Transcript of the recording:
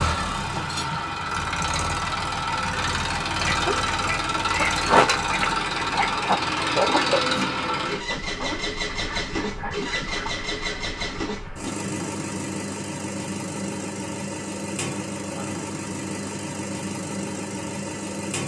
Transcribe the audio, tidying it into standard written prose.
(no speech)